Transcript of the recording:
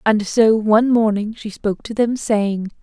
And so one morning she spoke to them, saying,